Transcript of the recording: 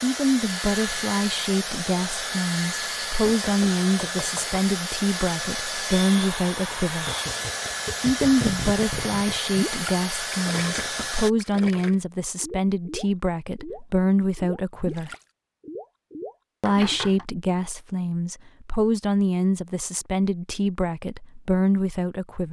Even the butterfly-shaped gas fans posed on the ends of the suspended T-bracket burned without a quiver. Even the butterfly-shaped gas fans posed on the ends of the suspended T-bracket burned without a quiver. Fly-shaped gas flames posed on the ends of the suspended T-bracket burned without a quiver.